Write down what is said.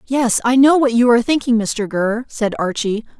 Yes, I know what you are thinking, Mr. Gurr, said Archie,